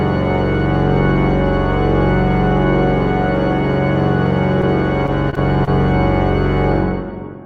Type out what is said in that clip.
(no speech)